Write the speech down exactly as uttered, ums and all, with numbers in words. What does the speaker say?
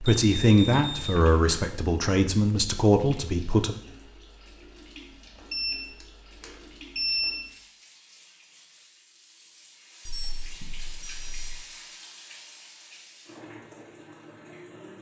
Pretty thing that for a respectable tradesman, Mister Caudle, to be put